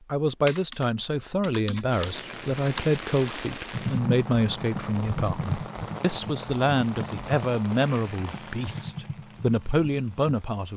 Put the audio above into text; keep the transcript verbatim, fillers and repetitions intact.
I was by this time so thoroughly embarrassed that I pled cold feet and made my escape from the apartment. This was the land of the ever-memorable Beast, the Napoleon Bonaparte of